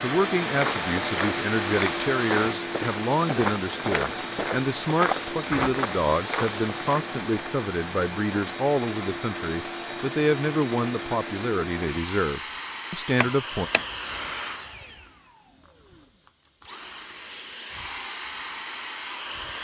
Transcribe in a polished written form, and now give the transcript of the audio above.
The working attributes of these energetic terriers have long been understood, and the smart, plucky little dogs have been constantly coveted by breeders all over the country, but they have never won the popularity they deserve. Standard of point.